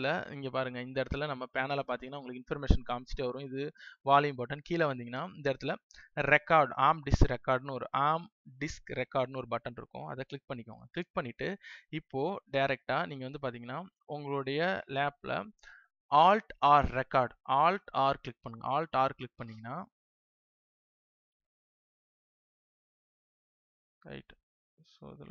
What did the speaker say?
இங்கே பாருங்கள், இந்த இடத்துல நம்ம பேனலை பார்த்தீங்கன்னா உங்களுக்கு இன்ஃபர்மேஷன் காமிச்சிட்டே வரும். இது வால்யூம் பட்டன். கீழே வந்தீங்கன்னா இந்த இடத்துல ரெக்கார்டு ஆர்ம் டிஸ்க் ரெக்கார்டுன்னு ஒரு பட்டன் இருக்கும். அதை கிளிக் பண்ணிக்கோங்க. கிளிக் பண்ணிவிட்டு இப்போது டைரெக்டாக நீங்கள் வந்து பார்த்தீங்கன்னா உங்களுடைய லேப்பில் ஆல்ட் ஆர் கிளிக் பண்ணுங்கள். ஆல்ட் ஆர் கிளிக் பண்ணிங்கன்னா ரைட். ஸோ இதில்